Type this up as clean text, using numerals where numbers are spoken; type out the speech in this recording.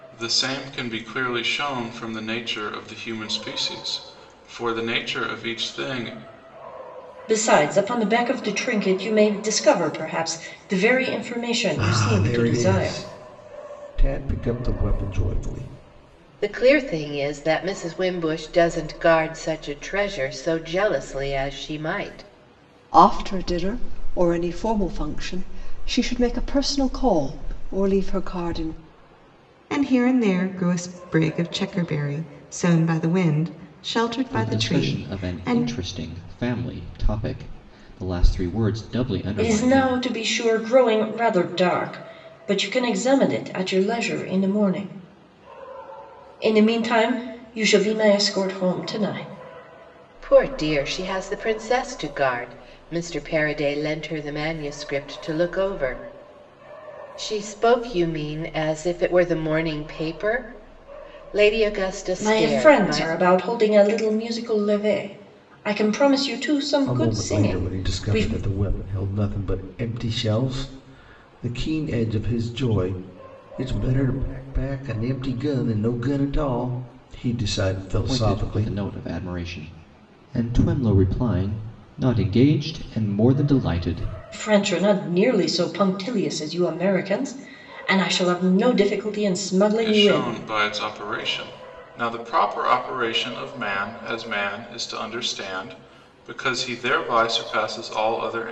The same can be clearly shown from the nature of the human species. For the nature of each thing. Besides, upon the back of the trinket you may discover, perhaps, the very information you seem to desire. Tad picked up the weapon joyfully. The clear thing is that Mrs. Wimbush doesn't guard such a treasure so jealously as she might. After a dinner, or any formal function, she should make a personal call, or leave her card in. And here and there grew a sprig of checkerberry, sown by the wind, sheltered by the tree, of an interesting family topic. The last 3 words doubly underlined. It is now, to be sure, growing rather dark, but you can examine it at your leisure in the morning. In the meantime, you shall be my escort home tonight. Poor dear, she has the princess to guard. Mr. Paraday lent her the manuscript to look over. She spoke, you mean, as if it were the morning paper? Lady Augusta stared. My friends are about holding a little musical levee. I can promise you, too, some good singing. A moment later, when he discovered that the weapon held nothing but empty shells, the keen edge of his joy, it's better to back an empty gun than no gun at all, he decided philosophically. With a note of admiration. And Twemlow replying, not engaged and more than delighted. French are not nearly so punctilious as you Americans, and I shall have no difficulty in smuggling you in. Is shown by its operation. Now the proper operation of man as man is to understand, because he thereby surpasses all other